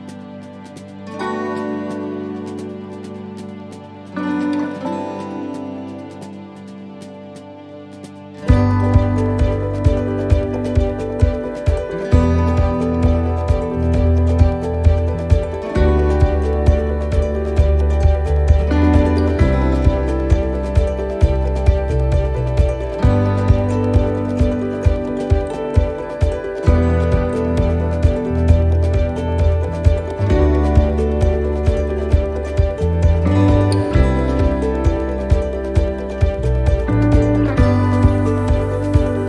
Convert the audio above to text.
(no speech)